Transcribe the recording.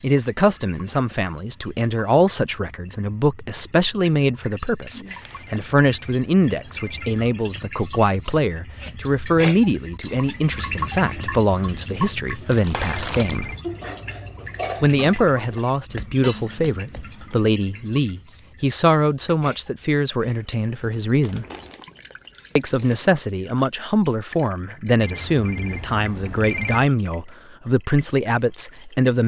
It is the custom in some families to enter all such records in a book especially made for the purpose, and furnished with an index which enables the Kokwai player to refer immediately to any interesting fact belonging to the history of any past game. When the emperor had lost his beautiful favorite, the lady Li, he sorrowed so much that fears were entertained for his reason. It takes of necessity a much humbler form than it assumed in the time of the great daimyo, of the princely abbots, and of the